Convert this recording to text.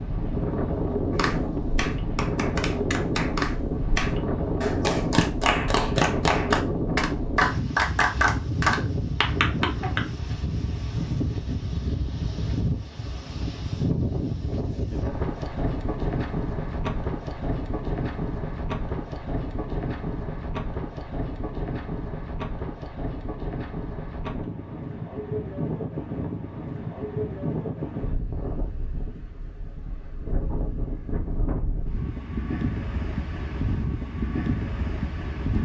(no speech)